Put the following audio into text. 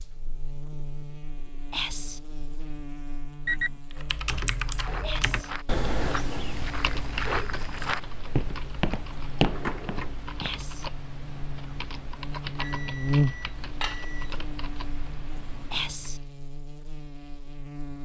S.